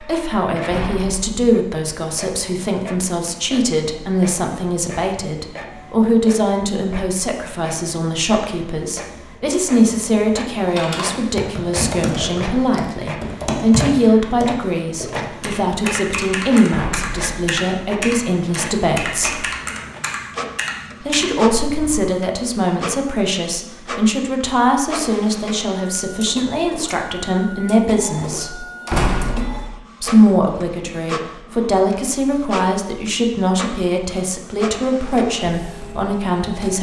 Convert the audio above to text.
If, however, he has to do with those gossips who think themselves cheated unless something is abated, or who design to impose sacrifices on the shopkeepers, it is necessary to carry on this ridiculous skirmishing politely, and to yield by degrees, without exhibiting any marks of displeasure at these endless debates. They should also consider that his moments are precious, and should retire so soon as they shall have sufficiently instructed him in their business. It's more obligatory, for delicacy requires that you should not appear tacitly to reproach him on account of his